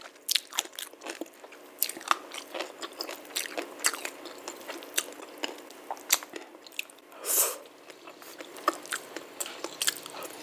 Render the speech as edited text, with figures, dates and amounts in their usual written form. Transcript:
(no speech)